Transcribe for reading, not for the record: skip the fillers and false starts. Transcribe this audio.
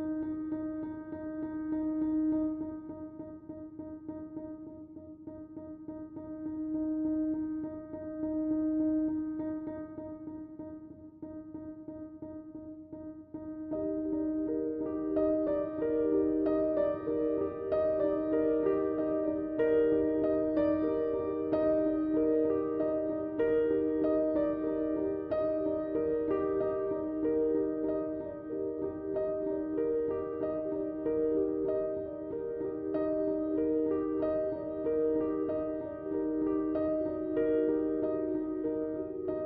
(no speech)